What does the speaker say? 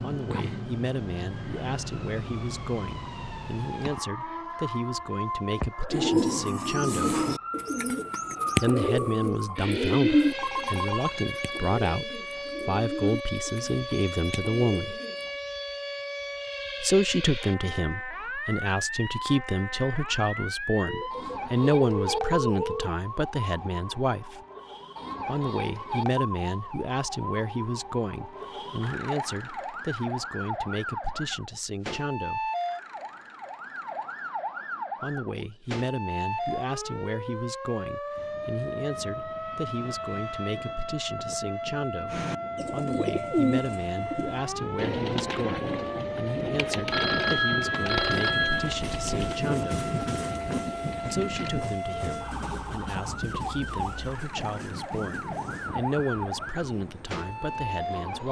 On the way, he met a man who asked him where he was going, and he answered that he was going to make a petition to sing Chando. Then the headman was dumbfounded, and reluctantly brought out 5 gold pieces and gave them to the woman. So she took them to him, and asked him to keep them till her child was born, and no one was present at the time but the headman's wife. On the way, he met a man who asked him where he was going, and he answered that he was going to make a petition to sing Chando. On the way, he met a man who asked him where he was going, and he answered that he was going to make a petition to sing Chando. On the way, he met a man who asked him where he was going, and he answered that he was going to make a petition to sing Chando. So she took them to him, and asked him to keep them till her child was born, and no one was present at the time but the headman's wife.